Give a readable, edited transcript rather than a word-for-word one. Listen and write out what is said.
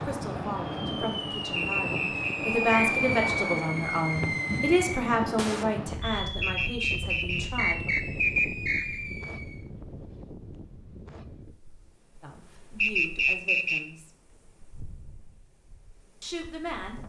Crystal followed from the kitchen garden, with a basket of vegetables on her arm. It is perhaps only right to add that my patience had been tried. Viewed as victims. Shoot the man?